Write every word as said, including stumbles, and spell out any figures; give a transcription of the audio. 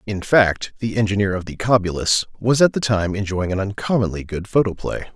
In fact, the engineer of the Cobulus was at the time enjoying an uncommonly good photoplay.